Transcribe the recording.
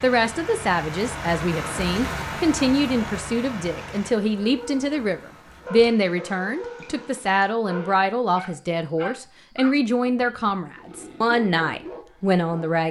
The rest of the savages, as we have seen, continued in pursuit of Dick until he leaped into the river. Then they returned, took the saddle and bridle off his dead horse, and rejoined their comrades. "One night," went on the ragged